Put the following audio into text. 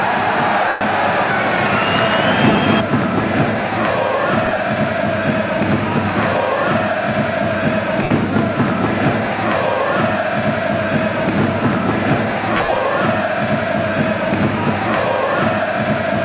(no speech)